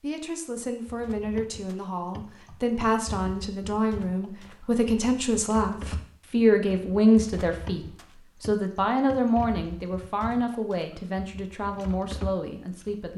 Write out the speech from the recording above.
Beatrice listened for a minute or two in the hall, then passed on to the drawing room with a contemptuous laugh. Fear gave wings to their feet, so that by another morning they were far enough away to venture to travel more slowly and sleep at